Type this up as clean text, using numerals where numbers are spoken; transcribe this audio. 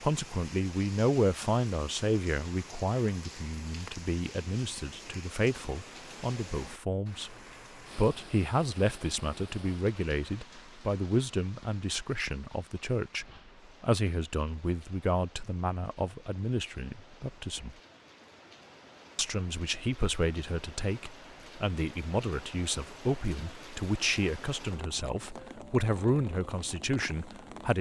Consequently, we nowhere find our Saviour requiring the communion to be administered to the faithful under both forms. But he has left this matter to be regulated by the wisdom and discretion of the Church, as he has done with regard to the manner of administering baptism. The nostrums which he persuaded her to take, and the immoderate use of opium to which she accustomed herself, would have ruined her constitution